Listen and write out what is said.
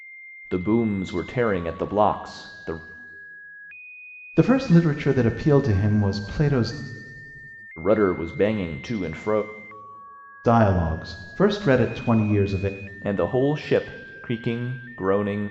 The booms were tearing at the blocks. The first literature that appealed to him was Plato's. The rudder was banging to and fro. Dialogues, first read at 20 years of age. And the whole ship, creaking, groaning,